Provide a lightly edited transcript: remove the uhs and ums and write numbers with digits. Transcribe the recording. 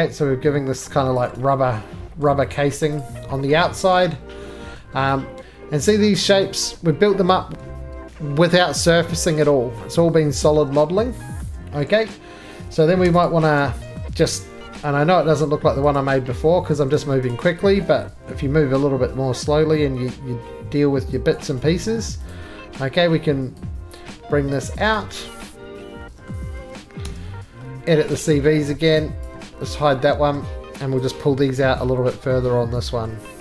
So we're giving this kind of like rubber casing on the outside. And see these shapes, we built them up without surfacing at all. It's all been solid modeling. Okay, so then we might want to just, and I know it doesn't look like the one I made before because I'm just moving quickly, but if you move a little bit more slowly and you deal with your bits and pieces, okay, we can bring this out, edit the CVs again, just hide that one, and we'll just pull these out a little bit further on this one.